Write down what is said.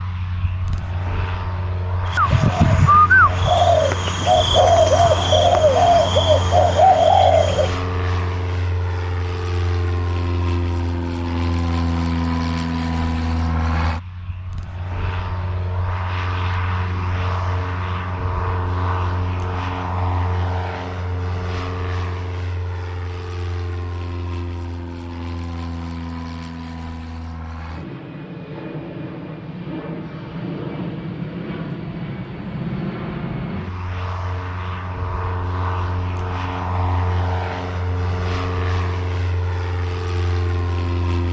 (no speech)